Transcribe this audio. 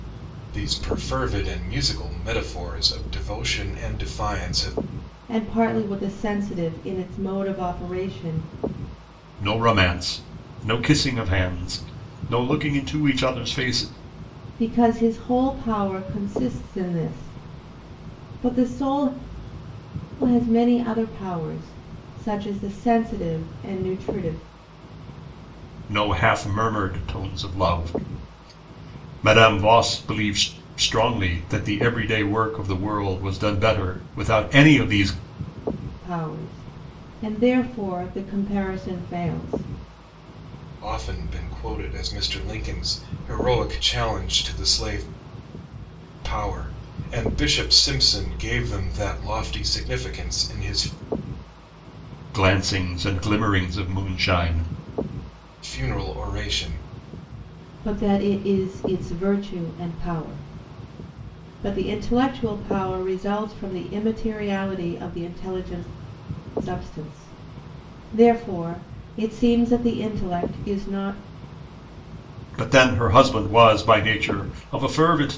These perfervid and musical metaphors of devotion and defiance have... And partly with the sensitive in its mode of operation. No romance, no kissing of hands, no looking into each other's faces. Because his whole power consists in this. But the soul has many other powers, such as the sensitive and nutritive. No half-murmured tones of love. Madame Voss believes strongly that the everyday work of the world was done better without any of these powers, and therefore the comparison fails. Often been quoted as Mr. Lincoln's heroic challenge to the slave power, and Bishop Simpson gave them that lofty significance in his glancings and glimmerings of moonshine funeral oration. But that it is its virtue and power. But the intellectual power results from the immateriality of the intelligent substance. Therefore, it seems that the intellect is not... But then her husband was, by nature, of a fervid